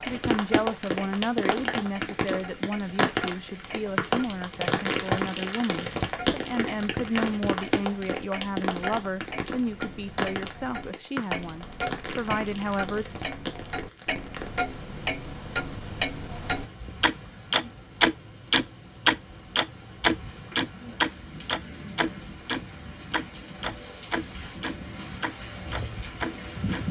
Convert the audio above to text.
become jealous of one another, it would be necessary that one of you two should feel a similar affection for another woman. But M.M. could no more be angry at your having a lover than you could be so yourself if she had one. Provided, however,